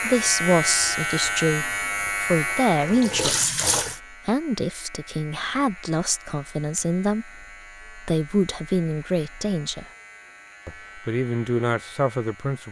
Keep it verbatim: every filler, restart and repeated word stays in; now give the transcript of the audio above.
This was, it is true, for their interest, and if the king had lost confidence in them, they would have been in great danger. But even do not suffer the principle